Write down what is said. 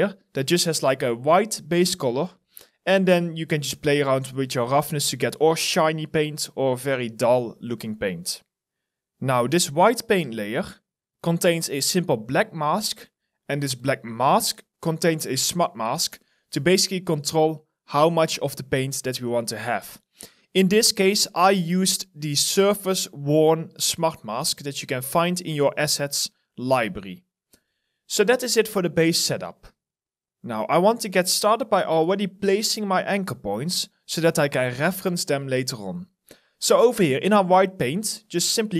that just has like a white base color. And then you can just play around with your roughness to get or shiny paint or very dull looking paint. Now this white paint layer contains a simple black mask, and this black mask contains a smudge mask to basically control how much of the paint that we want to have. In this case I used the surface worn smudge mask that you can find in your assets library. So that is it for the base setup. Now I want to get started by already placing my anchor points so that I can reference them later on. So over here in our white paint, just simply